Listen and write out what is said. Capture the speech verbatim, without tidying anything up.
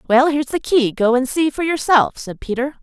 "Well, here's the key. Go and see for yourself," said Peter.